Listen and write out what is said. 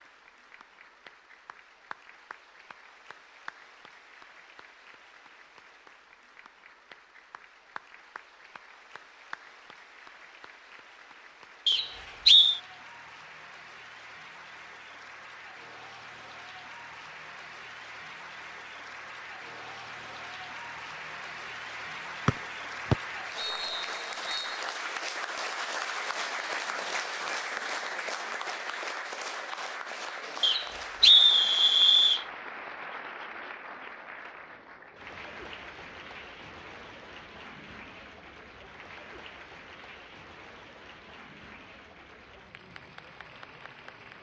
(no speech)